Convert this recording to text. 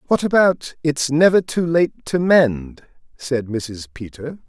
"What about 'it's never too late to mend'?" said Mrs. Peter.